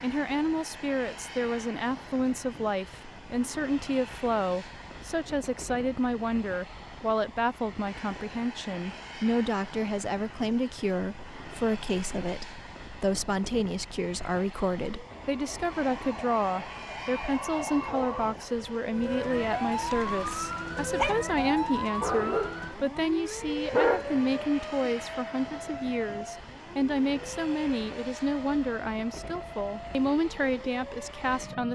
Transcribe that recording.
In her animal spirits there was an affluence of life and certainty of flow, such as excited my wonder, while it baffled my comprehension. No doctor has ever claimed a cure for a case of it, though spontaneous cures are recorded. They discovered I could draw. Their pencils and color boxes were immediately at my service. I suppose I am, he answered, but then you see, I have been making toys for hundreds of years, and I make so many it is no wonder I am skillful. A momentary damp is cast on the